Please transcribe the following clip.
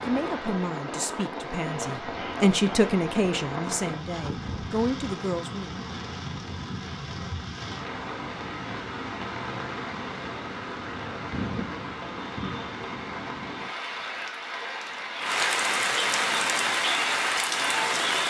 She made up her mind to speak to Pansy, and she took an occasion the same day, going to the girl's room.